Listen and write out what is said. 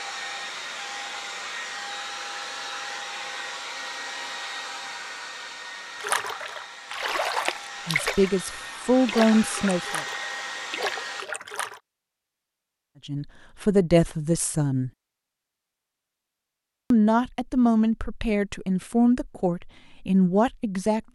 As big as full-grown snowflake. Imagine for the death of the sun. I am not at the moment prepared to inform the court in what exact